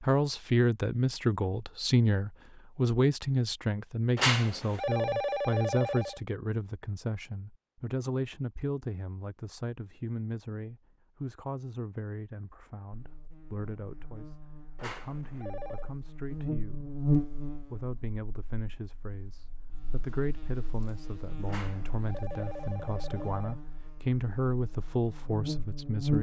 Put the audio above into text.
Charles feared that Mr. Gold, Sr., was wasting his strength and making himself ill by his efforts to get rid of the concession. Their desolation appealed to him like the sight of human misery, whose causes are varied and profound. Blurted out twice, "I've come to you, I've come straight to you," without being able to finish his phrase. But the great pitifulness of that lonely and tormented death in Costaguana came to her with the full force of its misery.